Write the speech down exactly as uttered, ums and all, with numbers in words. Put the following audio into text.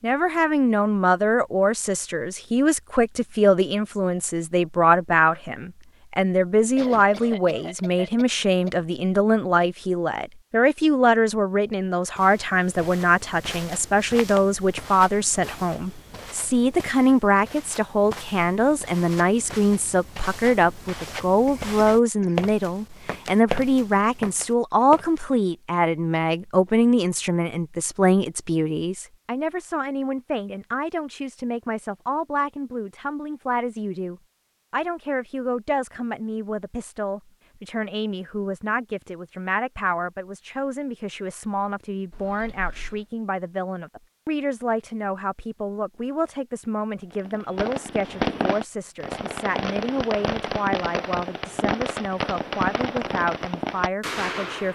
Never having known mother or sisters, he was quick to feel the influences they brought about him, and their busy, lively ways made him ashamed of the indolent life he led. Very few letters were written in those hard times that were not touching, especially those which fathers sent home. See the cunning brackets to hold candles, and the nice green silk puckered up with a gold rose in the middle, and the pretty rack and stool all complete, added Meg, opening the instrument and displaying its beauties. I never saw anyone faint, and I don't choose to make myself all black and blue, tumbling flat as you do. I don't care if Hugo does come at me with a pistol, returned Amy, who was not gifted with dramatic power, but was chosen because she was small enough to be borne out shrieking by the villain of the readers like to know how people look. We will take this moment to give them a little sketch of the four sisters who sat knitting away in the twilight while the December snow fell quietly without and the fire crackled cheerfully.